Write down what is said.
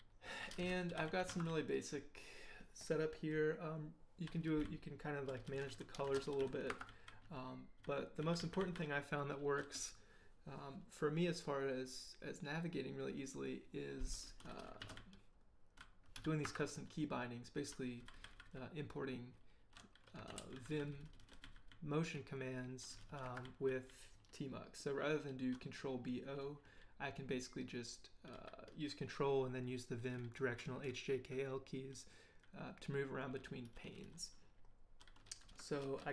And I've got some really basic setup here. You can kind of like manage the colors a little bit, but the most important thing I found that works for me as far as navigating really easily is doing these custom key bindings, basically importing Vim motion commands with tmux. So rather than do Control-B-O, I can basically just use Control and then use the Vim directional HJKL keys to move around between panes. So I